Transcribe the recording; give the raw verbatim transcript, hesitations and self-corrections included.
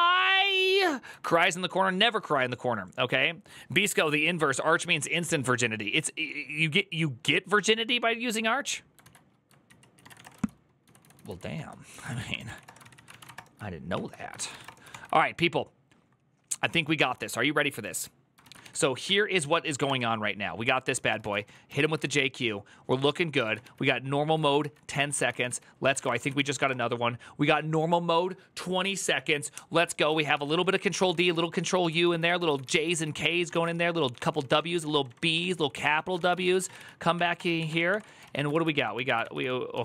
Cries in the corner, never cry in the corner, okay? Bisco, the inverse. Arch means instant virginity. It's you get you get virginity by using Arch? Well, damn. I mean, I didn't know that. All right, people. I think we got this. Are you ready for this? So here is what is going on right now. We got this bad boy. Hit him with the J Q. We're looking good. We got normal mode, ten seconds. Let's go. I think we just got another one. We got normal mode, twenty seconds. Let's go. We have a little bit of control D, a little control U in there, little J's and K's going in there, little couple W's, a little B's, little capital W's. Come back in here. And what do we got? We got, we.